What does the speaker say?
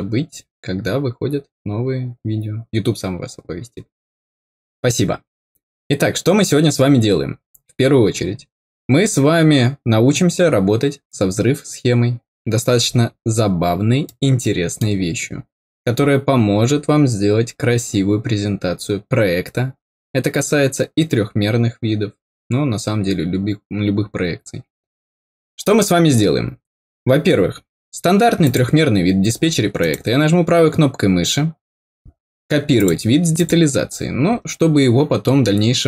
быть, когда выходят новые видео. YouTube сам вас оповестит. Спасибо. Итак, что мы сегодня с вами делаем? В первую очередь, мы с вами научимся работать со взрыв-схемой. Достаточно забавной, интересной вещью, которая поможет вам сделать красивую презентацию проекта. Это касается и трехмерных видов, но на самом деле любых проекций. Что мы с вами сделаем? Во-первых, стандартный трехмерный вид в диспетчере проекта. Я нажму правой кнопкой мыши, копировать вид с детализацией, но чтобы его потом в дальнейшем